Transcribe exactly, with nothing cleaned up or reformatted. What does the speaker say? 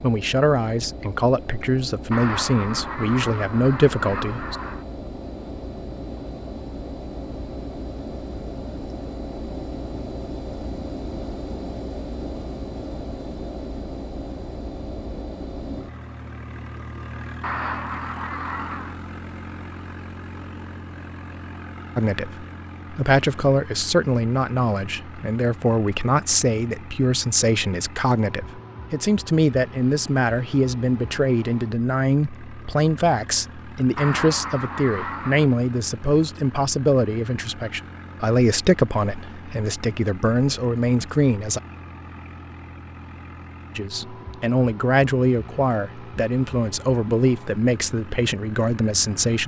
When we shut our eyes and call up pictures of familiar scenes, we usually have no difficulty cognitive. A patch of color is certainly not knowledge, and therefore we cannot say that pure sensation is cognitive. It seems to me that in this matter he has been betrayed into denying plain facts in the interest of a theory, namely the supposed impossibility of introspection. I lay a stick upon it, and the stick either burns or remains green as I and only gradually acquire that influence over belief that makes the patient regard them as sensations.